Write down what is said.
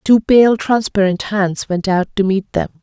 Two pale, transparent hands went out to meet them.